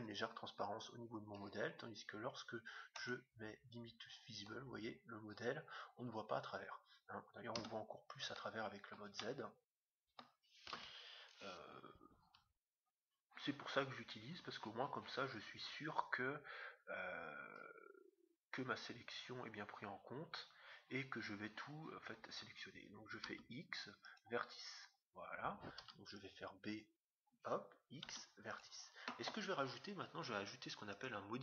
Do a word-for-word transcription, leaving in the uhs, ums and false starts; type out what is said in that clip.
une légère transparence au niveau de mon modèle, tandis que lorsque je mets limit visible, vous voyez, le modèle, on ne voit pas à travers. Hein. D'ailleurs, on voit encore plus à travers avec le mode Z. Euh, c'est pour ça que j'utilise, parce qu'au moins comme ça, je suis sûr que, euh, que ma sélection est bien prise en compte et que je vais tout en fait sélectionner. Donc je fais X, vertice. Voilà. Donc je vais faire B, hop, X, vertice. Et ce que je vais rajouter maintenant, je vais ajouter ce qu'on appelle un modifier.